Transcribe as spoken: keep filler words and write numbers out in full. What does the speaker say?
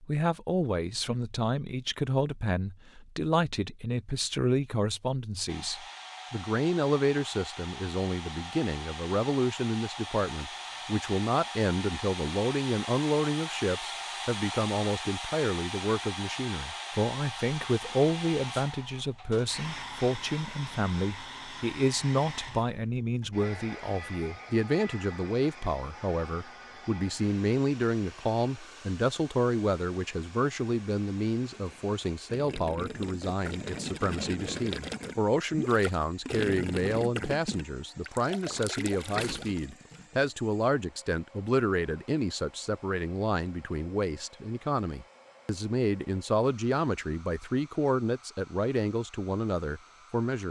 We have always, from the time each could hold a pen, delighted in epistolary correspondences. The grain elevator system is only the beginning of a revolution in this department, which will not end until the loading and unloading of ships have become almost entirely the work of machinery. For I think, with all the advantages of person, fortune, and family, he is not by any means worthy of you. The advantage of the wave power, however, would be seen mainly during the calm and desultory weather which has virtually been the means of forcing sail power to resign its supremacy to steam. For ocean greyhounds carrying mail and passengers, the prime necessity of high speed has to a large extent obliterated any such separating line between waste and economy. It is made in solid geometry by three coordinates at right angles to one another for measuring.